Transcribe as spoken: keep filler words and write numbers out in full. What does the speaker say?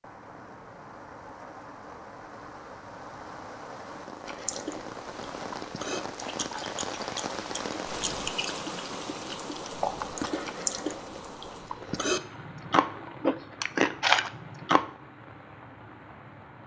(no speech)